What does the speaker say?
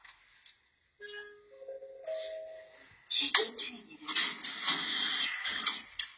(no speech)